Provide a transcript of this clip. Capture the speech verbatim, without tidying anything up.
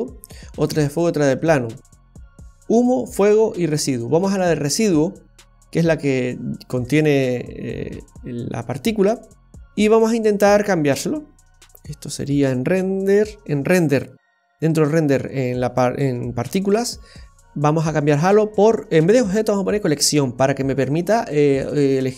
otra de fuego y otra de plano. Humo, fuego y residuo. Vamos a la de residuo, que es la que contiene eh, la partícula, y vamos a intentar cambiárselo. Esto sería en render, en render, dentro del render en, la par, en partículas. Vamos a cambiar halo por, en vez de objeto vamos a poner colección, para que me permita eh, elegir